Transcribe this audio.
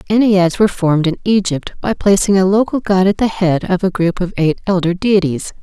Enneads were formed in Egypt by placing a local god at the head of a group of 8 elder deities.